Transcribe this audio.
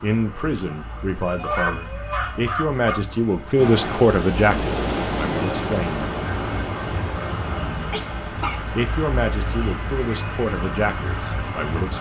"In prison," replied the farmer. "If your majesty will clear this court of a jackal, I will explain." "If your majesty will clear this court of the jackals, I will explain."